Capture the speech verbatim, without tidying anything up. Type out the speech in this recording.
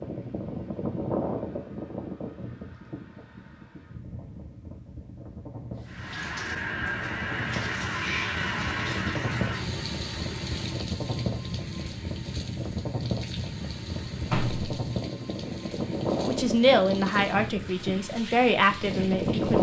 which is nil in the high Arctic regions and very active in the equatorial